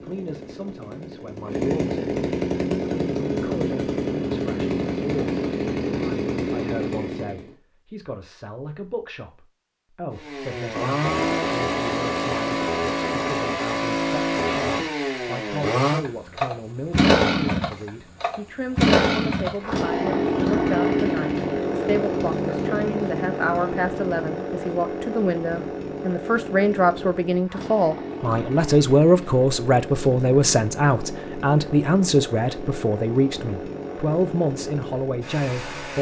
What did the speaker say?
I mean that sometimes when my walks I heard one say, "He's got to sell like a bookshop." "Oh," said Mr. I can't know what Colonel Milton used to read. He trimmed the lamp on the table beside him and looked out at the night. The stable clock was chiming the half-hour past 11 as he walked to the window, and the first raindrops were beginning to fall. My letters were of course read before they were sent out, and the answers read before they reached me. 12 months in Holloway Jail